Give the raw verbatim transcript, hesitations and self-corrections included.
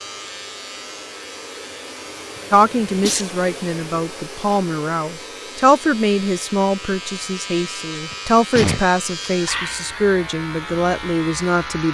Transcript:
Talking to Missus Reichman about the Palmer route, Telford made his small purchases hastily. Telford's passive face was discouraging, but Golightly was not to be